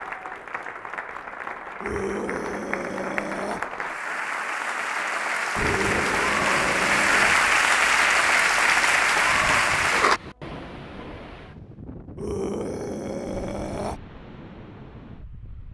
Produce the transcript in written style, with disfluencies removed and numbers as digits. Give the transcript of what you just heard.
(no speech)